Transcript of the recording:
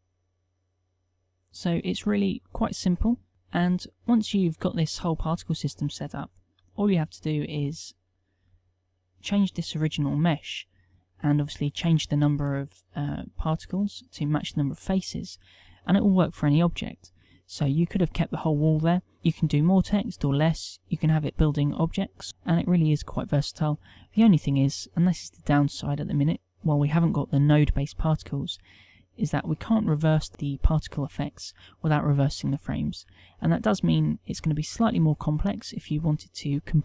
So it's really quite simple, and once you've got this whole particle system set up, all you have to do is change this original mesh and obviously change the number of particles to match the number of faces, and it will work for any object. So you could have kept the whole wall there, you can do more text or less, you can have it building objects, and it really is quite versatile. The only thing is, and this is the downside at the minute, while we haven't got the node-based particles, is that we can't reverse the particle effects without reversing the frames, and that does mean it's going to be slightly more complex if you wanted to